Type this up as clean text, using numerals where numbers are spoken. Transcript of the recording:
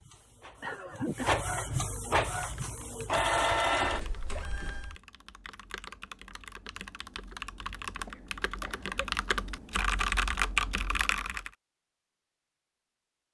(no speech)